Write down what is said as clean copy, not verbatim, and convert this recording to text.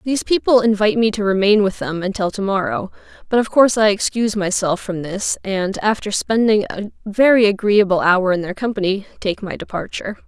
These people invite me to remain with them until tomorrow, but of course I excuse myself from this, and after spending a very agreeable hour in their company, take my departure.